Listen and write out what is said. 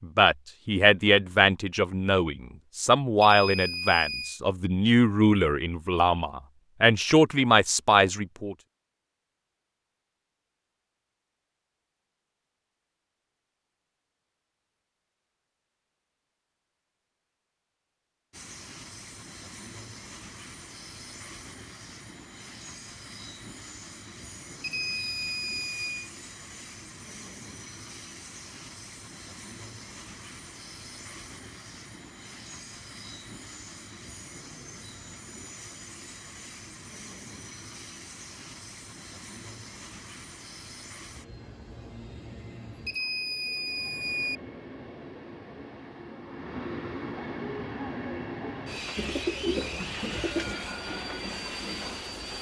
But he had the advantage of knowing, some while in advance, of the new ruler in Vlama, and shortly my spies reported.